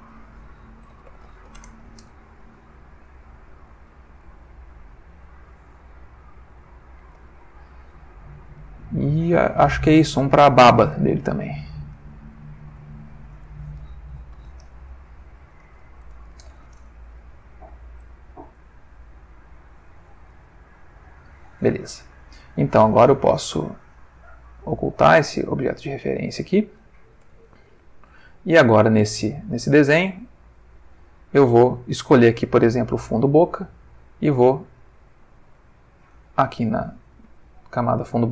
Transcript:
E acho que é isso, vamos para a baba dele também. Beleza. Então agora eu posso ocultar esse objeto de referência aqui. E agora nesse desenho eu vou escolher aqui, por exemplo, o fundo boca e vou aqui na camada fundo